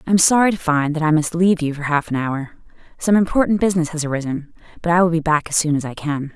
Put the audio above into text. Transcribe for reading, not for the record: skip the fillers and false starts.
I'm sorry to find that I must leave you for half an hour. Some important business has arisen, but I will be back as soon as I can.